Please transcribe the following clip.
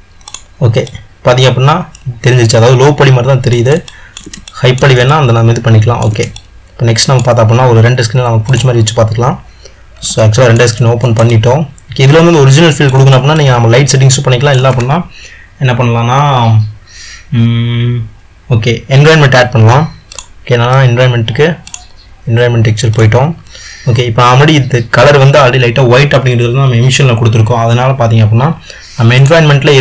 okay பாத்தீங்க அப்படினா தெரிஞ்சிருச்சு அதாவது லோ பாலி மாதிரி தான் தெரியுது ஹை பாலி வேணா அந்த நாம இது பண்ணிக்கலாம் ஓகே இப்போ நெக்ஸ்ட் நம்ம பார்த்தா அப்படினா ஒரு ரெண்டு ஸ்கிரீன் நமக்கு பிடிச்ச மாதிரி வச்சு பார்த்துக்கலாம் சோ एक्चुअली ரெண்டு ஸ்கிரீன் ஓபன் பண்ணிட்டோம் இதுல வந்து ஒரிஜினல் ஃபீல் கொடுக்கணும் அப்படினா நீங்க நம்ம லைட் செட்டிங்ஸ் பண்ணிக்கலாம் இல்ல அப்படினா என்ன பண்ணலாம்னா ஓகே என்வாயரன்மென்ட் ஆட் பண்ணலாம் ஓகே நான் என்வாயரன்மென்ட் டெக்ஸ்சர் போய்ட்டோம் ஓகே இப்போ ஆல்ரெடி இந்த கலர் வந்து ஆல்ரெடி லைட்டா ஒயிட் அப்படிங்கிறது நம்ம எமிஷன்ல கொடுத்திருக்கோம் அதனால பாத்தீங்க அப்படினா நம்ம என்வாயரன்மென்ட்ல